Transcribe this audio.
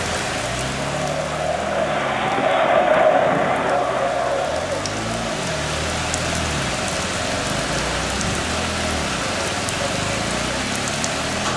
(no speech)